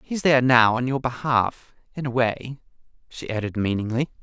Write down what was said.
He's there now on your behalf, in a way," she added meaningly.